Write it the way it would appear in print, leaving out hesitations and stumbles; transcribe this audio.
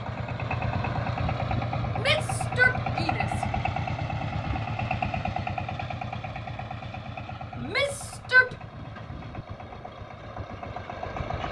Mr. Penis.